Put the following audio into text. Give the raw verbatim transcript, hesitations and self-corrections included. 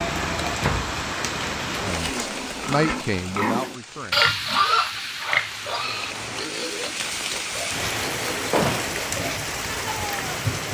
Night came without return.